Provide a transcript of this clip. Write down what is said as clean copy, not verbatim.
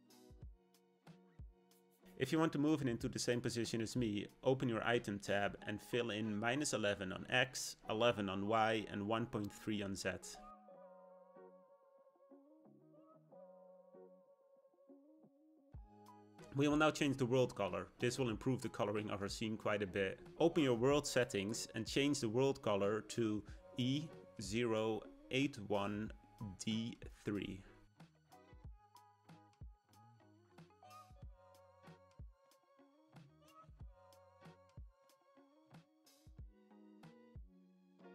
If you want to move it into the same position as me, open your item tab and fill in -11 on X, 11 on Y and 1.3 on Z. We will now change the world color. This will improve the coloring of our scene quite a bit. Open your world settings and change the world color to E081D3.